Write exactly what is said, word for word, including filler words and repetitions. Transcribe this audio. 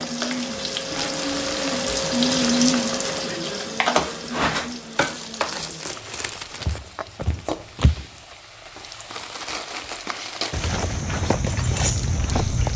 (no speech)